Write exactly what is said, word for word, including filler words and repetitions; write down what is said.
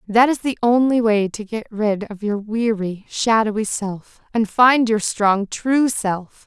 That is the only way to get rid of your weary, shadowy self and find your strong, true self.